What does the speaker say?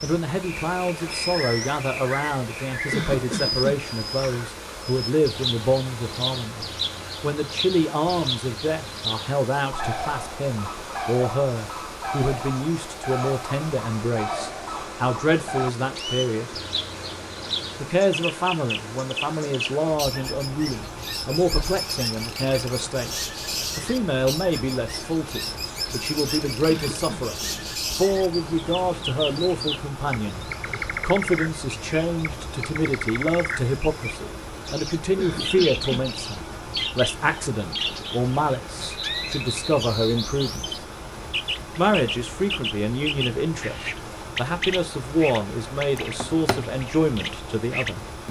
And when the heavy clouds of sorrow gather around the anticipated separation of those who had lived in the bonds of harmony, when the chilly arms of death are held out to clasp him or her who had been used to a more tender embrace, how dreadful is that period! The cares of a family, when the family is large and unruly, are more perplexing than the cares of a state. The female may be less faulty, but she will be the greatest sufferer, for with regard to her lawful companion, confidence is changed to timidity, love to hypocrisy, and a continued fear torments her, lest accident or malice should discover her imprudence. Marriage is frequently an union of interest. The happiness of one is made a source of enjoyment to the other.